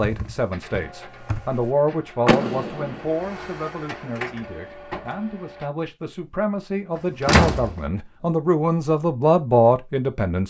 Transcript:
7 states, and the war which followed was to enforce the revolutionary edict and to establish the supremacy of the general government on the ruins of the blood-bought independence